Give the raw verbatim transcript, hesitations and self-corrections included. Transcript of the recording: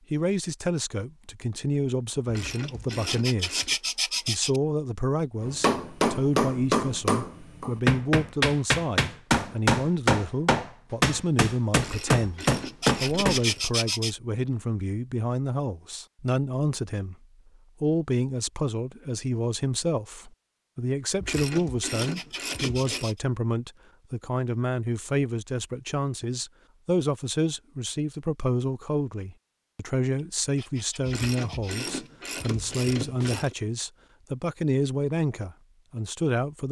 He raised his telescope to continue his observation of the buccaneers. He saw that the piraguas, towed by each vessel, were being warped alongside, and he wondered a little what this manoeuvre might portend. A while those piraguas were hidden from view behind the hulls. None answered him, all being as puzzled as he was himself. With the exception of Wolverstone, who was by temperament the kind of man who favours desperate chances, those officers received the proposal coldly. The treasure safely stowed in their holds, and the slaves under hatches, the buccaneers weighed anchor and stood out for the